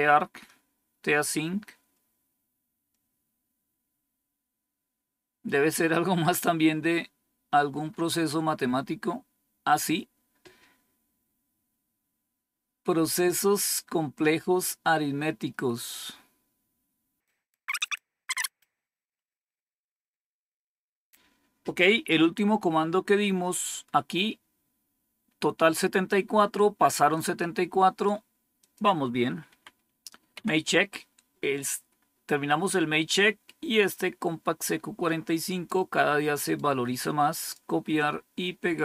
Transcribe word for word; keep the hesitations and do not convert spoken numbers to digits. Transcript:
arc T async. Debe ser algo más también de algún proceso matemático así. Procesos complejos aritméticos. Ok, el último comando que dimos aquí, total setenta y cuatro, pasaron setenta y cuatro, vamos bien. Make check, es, terminamos el make check y este compact C Q cuarenta y cinco cada día se valoriza más, copiar y pegar.